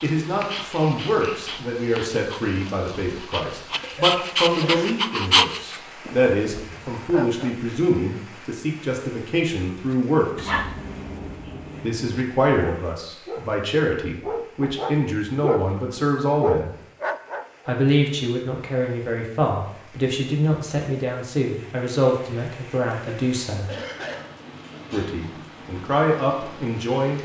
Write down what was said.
It is not from works that we are set free by the faith of Christ, but from the belief in works, that is, from foolishly presuming to seek justification through works. This is required of us by charity, which injures no one but serves all men. I believed she would not carry me very far, but if she did not set me down soon, I resolved to make her glad and do so. Bertie, and cry up in joy